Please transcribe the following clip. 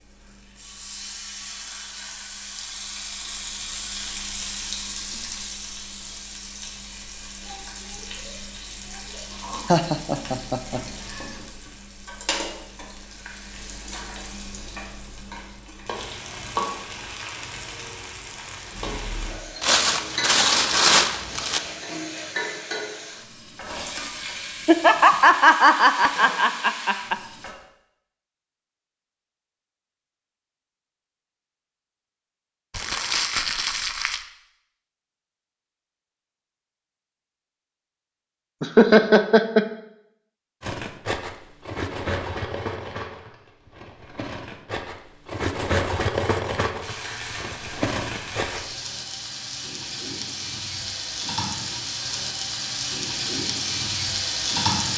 (no speech)